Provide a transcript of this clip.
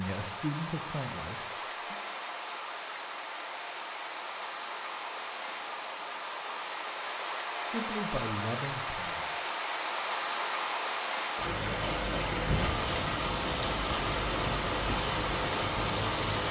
A student of plant life. Simply by loving plants.